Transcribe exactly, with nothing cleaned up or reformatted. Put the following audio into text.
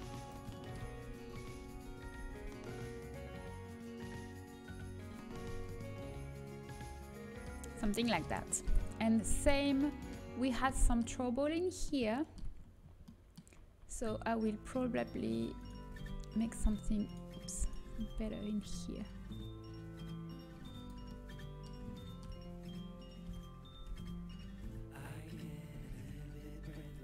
Something like that. And same, we had some trouble in here, so I will probably make something oops, better in here.